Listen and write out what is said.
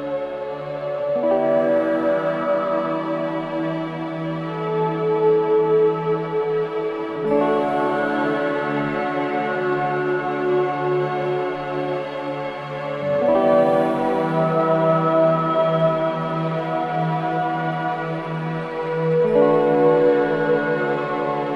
(no speech)